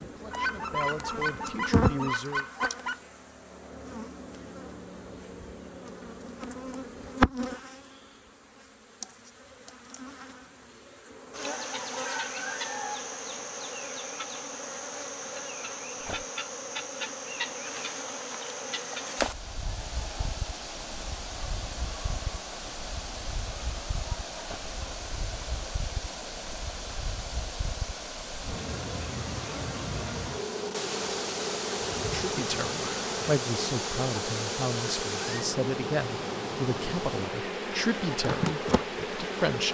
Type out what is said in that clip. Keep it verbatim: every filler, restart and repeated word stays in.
Collection of ballots will in future be reserved. Tributary. Mike was so proud of having found this word that he said it again, with a capital L, tributary to French